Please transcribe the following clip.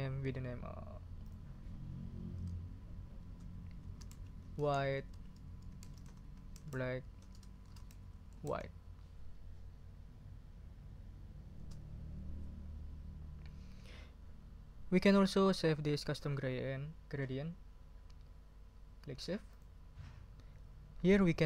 video name white, black, white. We can also save this custom gradient. Click save. Here we can